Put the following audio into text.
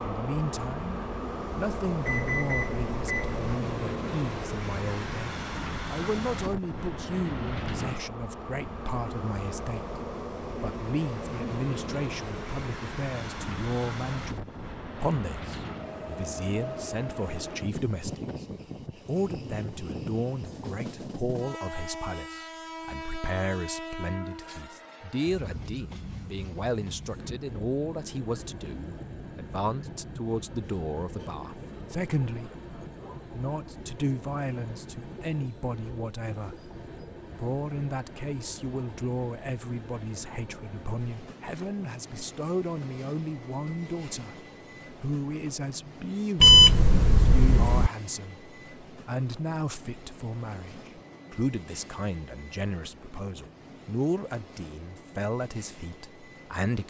In the meantime, nothing be more pleased for me than ease in my old age. I will not only put you in possession of great part of my estate, but leave the administration of public affairs to your management." Upon this, the vizier sent for his chief domestics, ordered them to adorn the great hall of his palace, and prepare a splendid feast. Badr ad Deen, being well instructed in all that he was to do, advanced towards the door of the bath. "Secondly, not to do violence to anybody whatever, for in that case you will draw everybody's hatred upon you. Heaven has bestowed on me only one daughter, who is as beautiful as you are handsome, and now fit for marriage." Concluded this kind and generous proposal, Nur ad Deen fell at his feet, and